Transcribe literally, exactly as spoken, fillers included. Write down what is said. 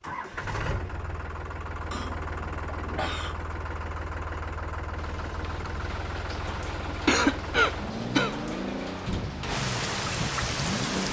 (no speech)